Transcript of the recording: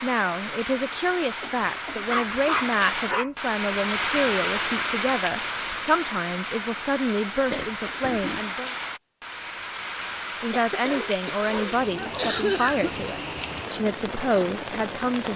Now it is a curious fact that when a great mass of inflammable material is heaped together, sometimes it will suddenly burst into flame and burn without anything or anybody setting fire to it, which she had supposed had come to